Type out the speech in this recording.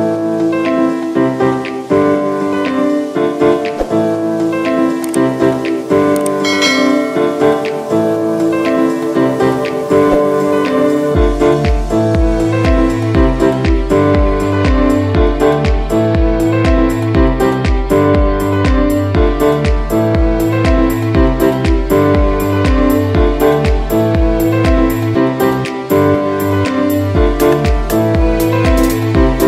(no speech)